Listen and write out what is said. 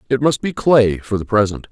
It must be clay for the present.